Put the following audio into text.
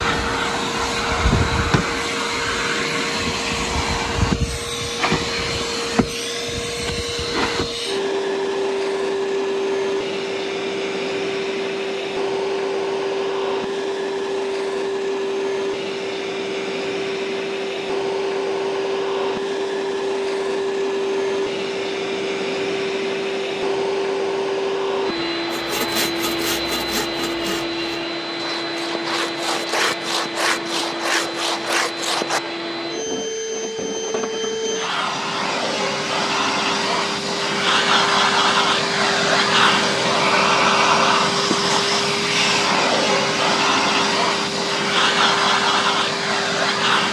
(no speech)